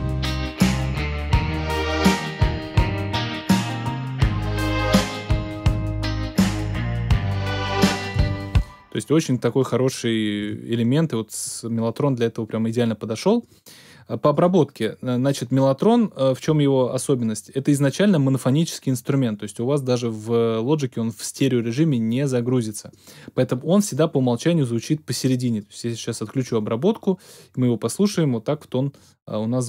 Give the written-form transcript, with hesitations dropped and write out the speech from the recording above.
То есть очень такой хороший элемент, и вот Mellotron для этого прям идеально подошел. По обработке, значит, Mellotron, в чем его особенность? Это изначально монофонический инструмент, то есть у вас даже в Logic он в стереорежиме не загрузится. Поэтому он всегда по умолчанию звучит посередине. То есть я сейчас отключу обработку, мы его послушаем, вот так вот он у нас